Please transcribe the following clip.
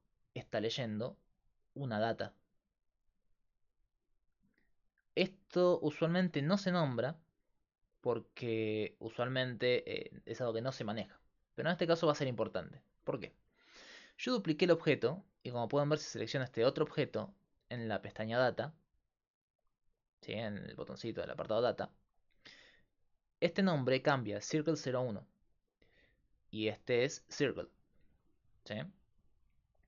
está leyendo una data. Esto usualmente no se nombra porque usualmente es algo que no se maneja. Pero en este caso va a ser importante. ¿Por qué? Yo dupliqué el objeto y como pueden ver si selecciono este otro objeto en la pestaña Data, ¿sí? En el botoncito del apartado Data, este nombre cambia a Circle01 y este es Circle, ¿sí?